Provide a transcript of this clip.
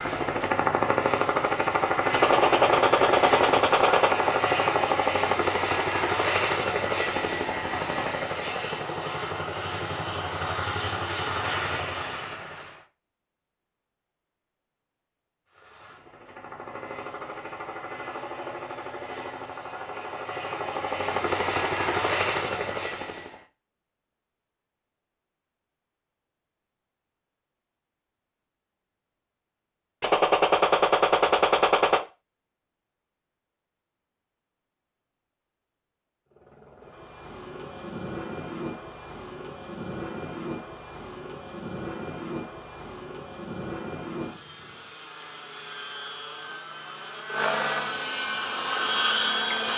(no speech)